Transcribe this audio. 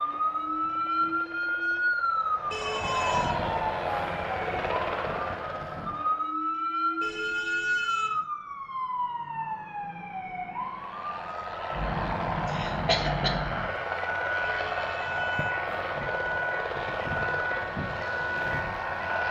(no speech)